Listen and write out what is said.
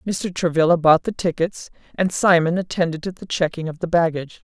Mr. Travilla bought the tickets, and Simon attended to the checking of the baggage.